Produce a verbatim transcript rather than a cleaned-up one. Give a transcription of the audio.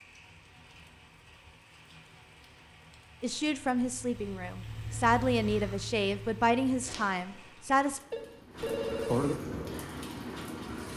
Issued from his sleeping room, sadly in need of a shave, but biding his time, satisfied.